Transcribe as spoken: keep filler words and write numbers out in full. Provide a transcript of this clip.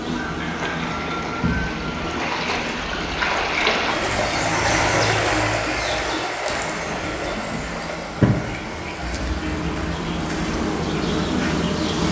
(no speech)